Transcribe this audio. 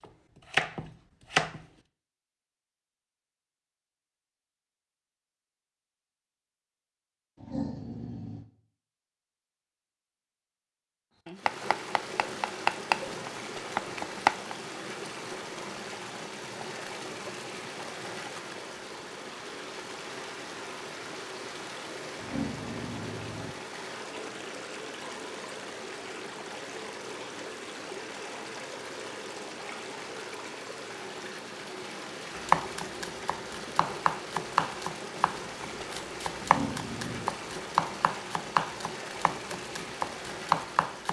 (no speech)